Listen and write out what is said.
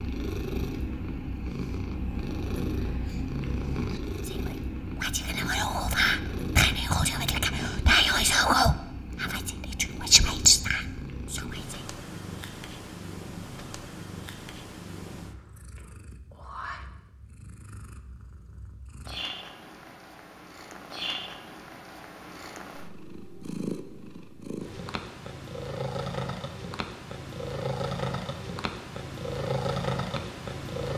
(no speech)